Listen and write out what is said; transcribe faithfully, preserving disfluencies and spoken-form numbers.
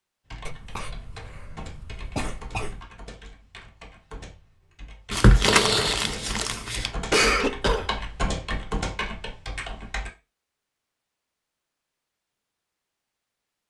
(no speech)